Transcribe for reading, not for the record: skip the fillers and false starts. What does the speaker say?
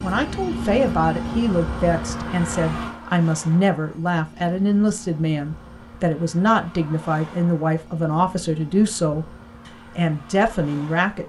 When I told Fay about it, he looked vexed and said I must never laugh at an enlisted man, that it was not dignified in the wife of an officer to do so, and deafening racket